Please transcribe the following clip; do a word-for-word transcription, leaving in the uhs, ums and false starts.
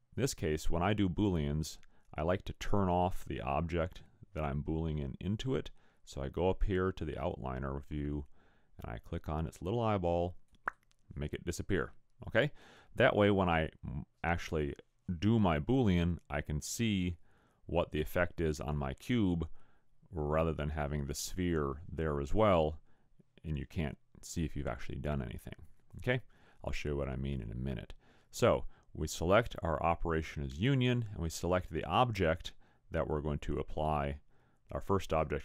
In this case, when I do Booleans, I like to turn off the object that I'm Booleaning into it. So I go up here to the outliner view and I click on its little eyeball, make it disappear. Okay? That way when I actually do my Boolean, I can see what the effect is on my cube rather than having the sphere there as well, and you can't see if you've actually done anything. Okay? I'll show you what I mean in a minute. So we select our operation as union, and we select the object that we're going to apply. Our first object